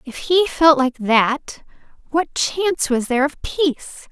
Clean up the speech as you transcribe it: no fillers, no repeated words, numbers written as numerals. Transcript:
If he felt like that, what chance was there of peace?